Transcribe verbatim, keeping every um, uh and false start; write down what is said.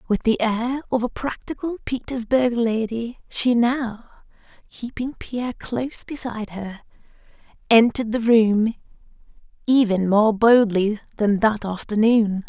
With the air of a practical Petersburg lady, she now, keeping Pierre close beside her, entered the room even more boldly than that afternoon.